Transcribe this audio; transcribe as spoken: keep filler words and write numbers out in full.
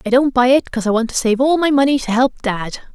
I don't buy it because I want to save all my money to help Dad.